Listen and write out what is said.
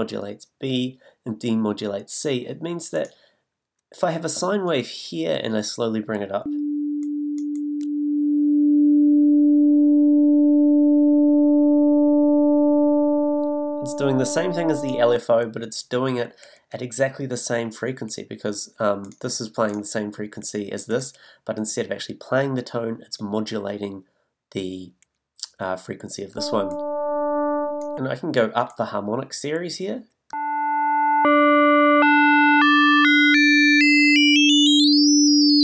modulates B and D modulates C, it means that if I have a sine wave here and I slowly bring it up, it's doing the same thing as the LFO, but it's doing it at exactly the same frequency, because this is playing the same frequency as this, but instead of actually playing the tone, it's modulating the frequency of this one. And I can go up the harmonic series here.